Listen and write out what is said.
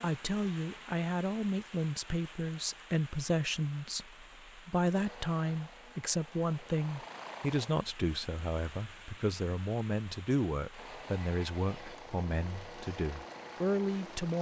I tell you I had all Maitland's papers and possessions by that time, except one thing. He does not do so, however, because there are more men to do work than there is work for men to do. Early tomorrow